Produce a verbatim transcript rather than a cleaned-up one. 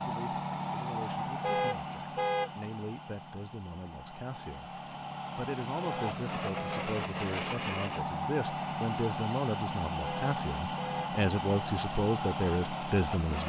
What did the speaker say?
belief is a relation with different object, namely that Desdemona loves Cassio. But it is almost as difficult to suppose that there is such an object as this when Desdemona does not love Cassio, as it was to suppose that there is Desdemona's